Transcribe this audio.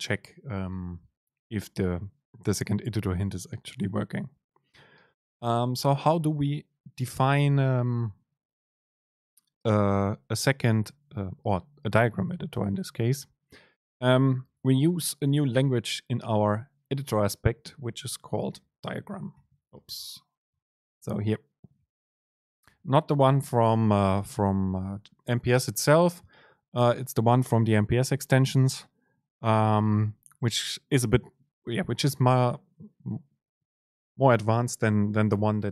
check if the second editor hint is actually working. So how do we define a second or a diagram editor in this case? We use a new language in our editor aspect, which is called diagram. Oops. So here, not the one from MPS itself. It's the one from the MPS extensions, which is a bit, which is more advanced than the one that